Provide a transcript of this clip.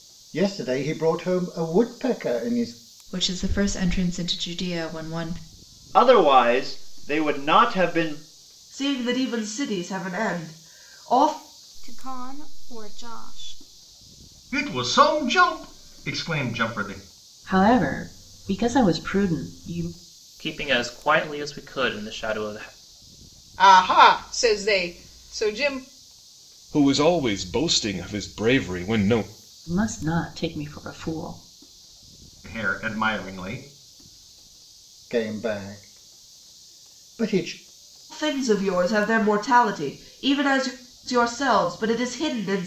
Yesterday he brought home a woodpecker in his... Which is the first entrance into Judea when one... Otherwise, they would not have been... Seeing that even cities have an end. Off to Con or Josh. It was some jump, exclaimed Jumperly. However, because I was prudent, you... Keeping as quietly as we could in the shadow of the house. Aha, says they. So Jim... Who was always boasting of his bravery when no... Must not take me for a fool. Hare admiringly. Came back. But each... Things of yours have their mortality, even as yourselves, but it is hidden in...